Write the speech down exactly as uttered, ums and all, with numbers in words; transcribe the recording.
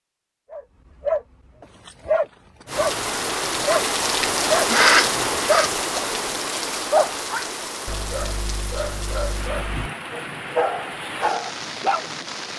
(no speech)